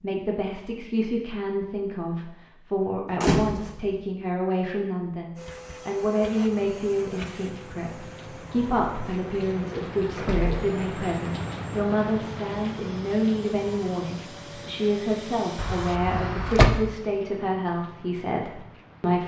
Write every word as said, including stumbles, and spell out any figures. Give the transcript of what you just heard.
make the best excuse you can think of for at once taking her away from London, and whatever you may feel in secret, keep up an appearance of good spirits in her presence. Your mother stands in no need of any warning. She is herself aware of the critical state of her health," he said. "My